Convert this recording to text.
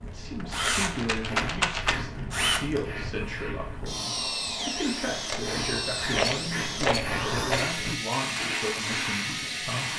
It seems singularly useful, said Sherlock Holmes. I confess that as your actuality is so much that it will not be long before the mission is accomplished.